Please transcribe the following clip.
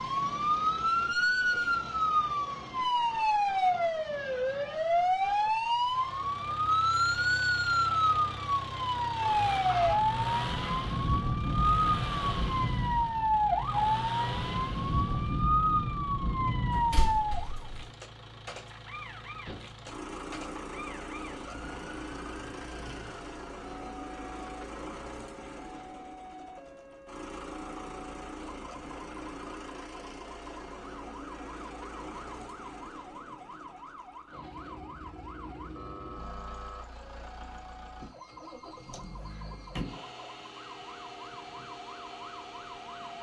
(no speech)